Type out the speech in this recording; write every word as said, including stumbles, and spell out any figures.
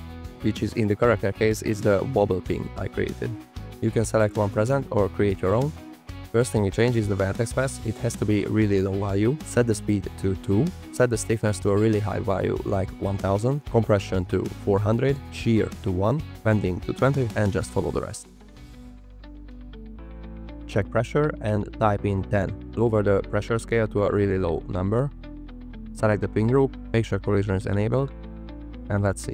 which is in the character case is the bobble pin I created. You can select one present or create your own. First thing you change is the vertex path. It has to be really low value. Set the speed to two. Set the stiffness to a really high value like one thousand. Compression to four hundred. Shear to one. Bending to twenty, and just follow the rest. Check pressure and type in ten. Lower the pressure scale to a really low number. Select the pin group. Make sure collision is enabled. And let's see.